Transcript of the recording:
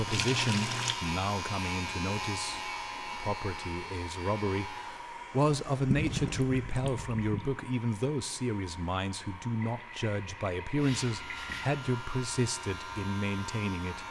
Proposition now coming into notice, property is robbery, was of a nature to repel from your book even those serious minds who do not judge by appearances, had you persisted in maintaining it.